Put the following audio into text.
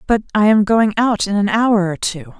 But I am going out in an hour or two.